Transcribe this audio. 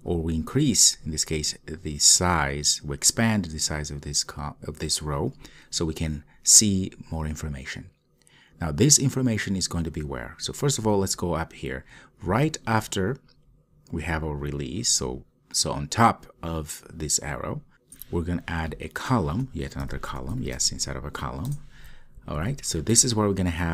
or we increase, in this case, the size, we expand the size of this row so we can see more information. Now this information is going to be where? So first of all, let's go up here. Right after we have our release, so on top of this arrow, we're going to add a column, yet another column, yes, inside of a column. All right, so this is where we're going to have